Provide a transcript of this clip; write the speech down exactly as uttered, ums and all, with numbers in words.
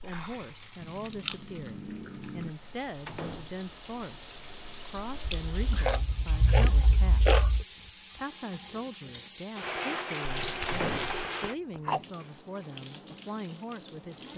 and horse had all disappeared, and instead was a dense forest, crossed and recrossed by countless paths. Kassai's soldiers dashed hastily into the forest, believing they saw before them a flying horse with its